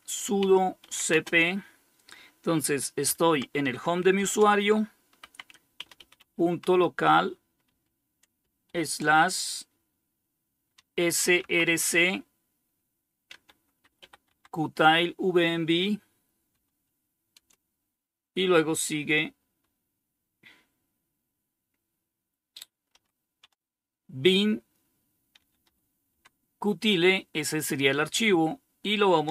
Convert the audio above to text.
sudo cp. Entonces estoy en el home de mi usuario, .local / src qtile-vnv y luego sigue bin qtile, ese sería el archivo, y lo vamos